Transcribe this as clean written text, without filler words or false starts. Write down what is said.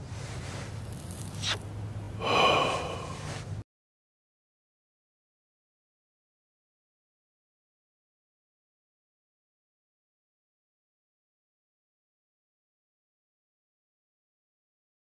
(no speech)